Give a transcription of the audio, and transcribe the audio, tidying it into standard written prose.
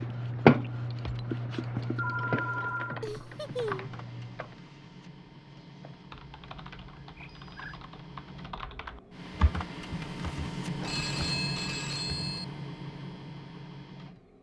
(no speech)